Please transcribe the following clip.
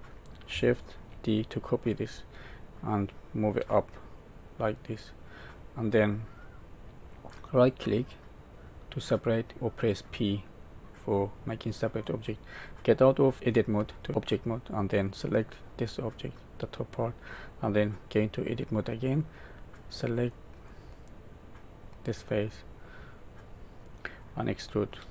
Shift D to copy this and move it up like this, and then right click to separate, or press P for making separate object. Get out of edit mode to object mode, and then select this object, the top part, and then get into edit mode again, select this face and extrude